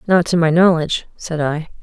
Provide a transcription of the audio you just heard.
Not to my knowledge, said I.